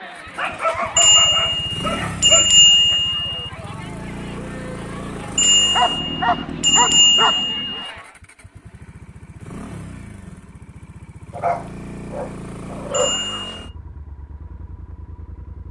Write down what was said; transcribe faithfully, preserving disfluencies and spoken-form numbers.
(no speech)